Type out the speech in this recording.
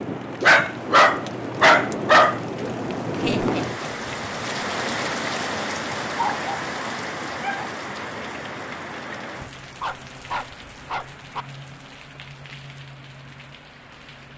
(no speech)